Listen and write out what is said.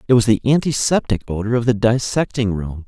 It was the antiseptic odor of the dissecting room.